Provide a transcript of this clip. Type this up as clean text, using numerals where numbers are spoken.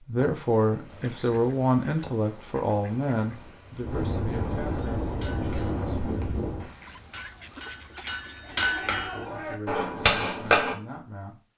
Therefore, if there were one intellect for all men, diversity of factors and attributes would operation of this math and that math